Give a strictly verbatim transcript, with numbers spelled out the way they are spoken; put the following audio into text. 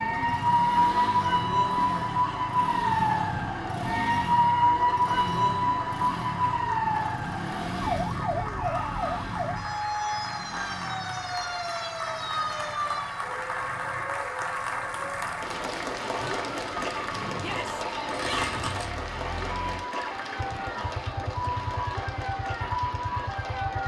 (no speech)